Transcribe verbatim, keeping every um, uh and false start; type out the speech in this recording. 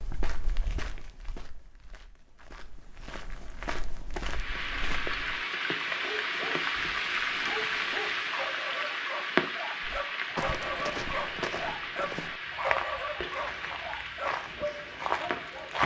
(no speech)